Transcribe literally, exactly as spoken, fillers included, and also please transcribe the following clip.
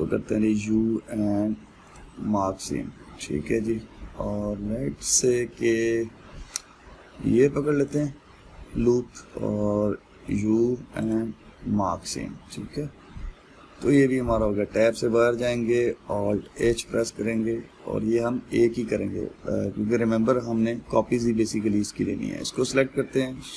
करते हैं you and मार्क्सिम, ठीक है जी। और लेट्स से कि ये पकड़ लेते हैं लूप और यू एंड मार्क्सिम, ठीक है। तो ये भी हमारा हो गया। टैब से बाहर जाएंगे, ऑल्ट एच प्रेस करेंगे और ये हम एक ही करेंगे क्योंकि रिमेंबर हमने कॉपीज ही बेसिकली इसकी लेनी है। इसको सिलेक्ट करते हैं,